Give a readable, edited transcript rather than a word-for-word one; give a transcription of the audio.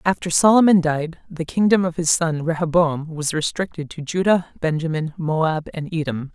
After Solomon died, the kingdom of his son Rehoboam was restricted to Judah, Benjamin, Moab, and Edom.